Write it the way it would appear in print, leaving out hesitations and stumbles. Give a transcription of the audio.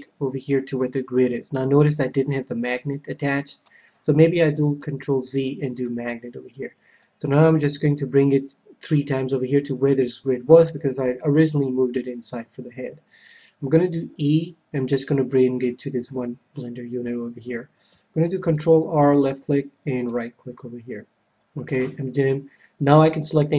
over here to where the grid is. Now notice I didn't have the magnet attached, so maybe I do Control Z and do magnet over here. So now I'm just going to bring it 3 times over here to where this grid was, because I originally moved it inside for the head. I'm going to do E. I'm just going to bring it to this one Blender unit over here. I'm going to do Control R, left click, and right click over here. Okay, and then now I can select